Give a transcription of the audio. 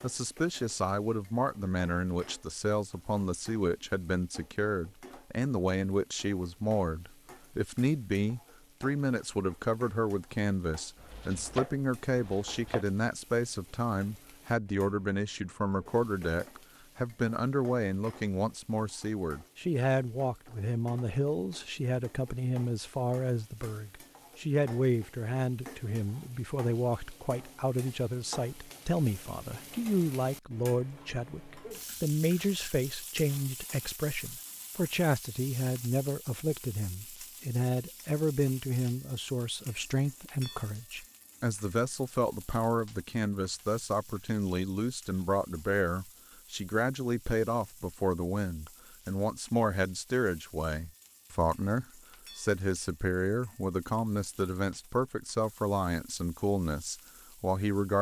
A suspicious eye would have marked the manner in which the sails upon the Sea Witch had been secured, and the way in which she was moored. If need be, 3 minutes would have covered her with canvas, and slipping her cable, she could in that space of time, had the order been issued from her quarter-deck, have been underway and looking once more seaward. She had walked with him on the hills, she had accompanied him as far as the Berg. She had waved her hand to him before they walked quite out of each other's sight. "Tell me, Father, do you like Lord Chadwick?" The Major's face changed expression, for chastity had never afflicted him. It had ever been to him a source of strength and courage. As the vessel felt the power of the canvas thus opportunely loosed and brought to bear, she gradually paid off before the wind, and once more had steerage way. "Faulkner," said his superior, with a calmness that evinced perfect self-reliance and coolness, while he regarded